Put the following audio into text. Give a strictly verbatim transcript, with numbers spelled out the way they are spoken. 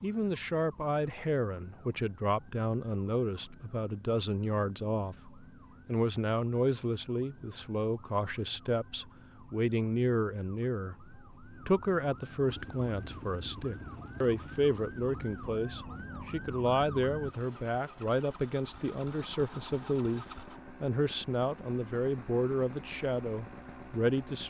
Even the sharp-eyed heron, which had dropped down unnoticed about a dozen yards off, and was now noiselessly, with slow, cautious steps, wading nearer and nearer, took her at the first glance for a stick. A favorite lurking place, she could lie there with her back right up against the under surface of the leaf, and her snout on the very border of its shadow, ready to